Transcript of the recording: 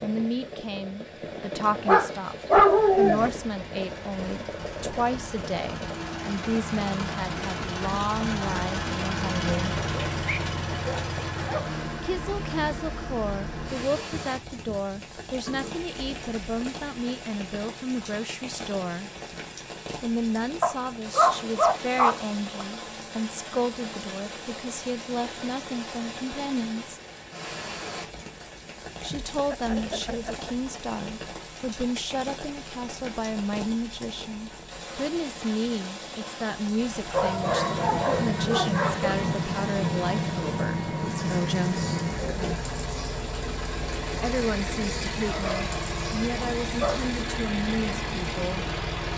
When the meat came, the talking stopped. The Norsemen ate only twice a day, and these men had had long rides and were hungry. "Kizzle Kazzle Core, the wolf is at the door. There's nothing to eat but a bone without meat and a bill from the grocery store." When the nun saw this she was very angry, and scolded the dwarf because he had left nothing for her companions. She told them that she was a king's daughter who had been shut up in a castle by a mighty magician. "Goodness me, it's that music thing which the crooked magician scattered the powder of life over," said Ojo. "Everyone seems to hate me, and yet I was intended to amuse people.